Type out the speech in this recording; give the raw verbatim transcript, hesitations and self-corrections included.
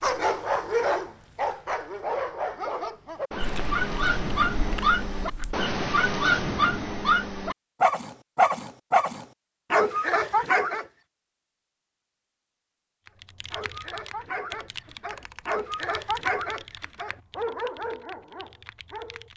(no speech)